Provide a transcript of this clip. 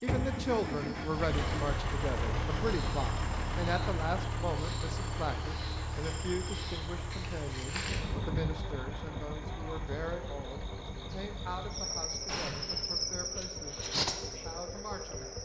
Even the children were ready to march together, a pretty flock, and at the last moment Mrs. Blackett and a few distinguished companions, the ministers and those who were very old, came out of the house together and took their places beside the march order.